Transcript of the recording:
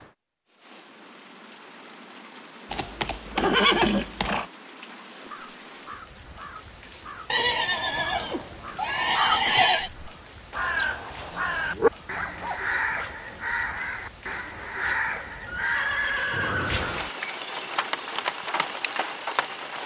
(no speech)